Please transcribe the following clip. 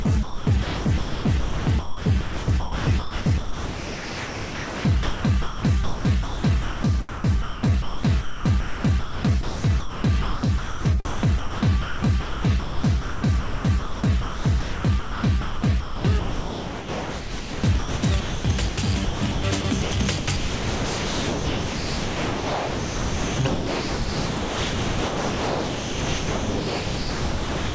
(no speech)